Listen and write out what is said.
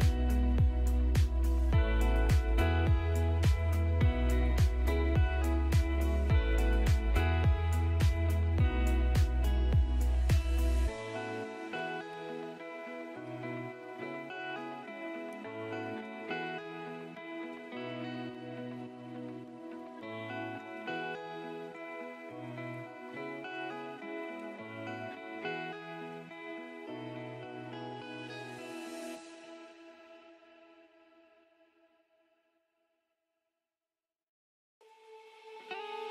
(no speech)